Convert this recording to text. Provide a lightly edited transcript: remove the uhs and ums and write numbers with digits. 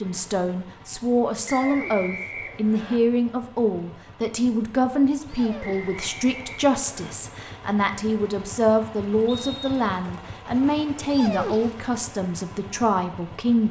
Stone swore a solemn oath in the hearing of all that he would govern his people with strict justice, and that he would observe the laws of the land and maintain the old customs of the tribe or kingdom.